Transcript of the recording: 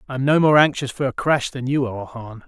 I'm no more anxious for a crash than you are, Han.